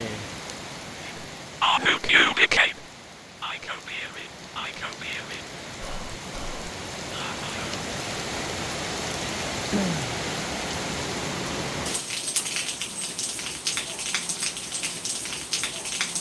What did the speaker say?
Who became? I go here in.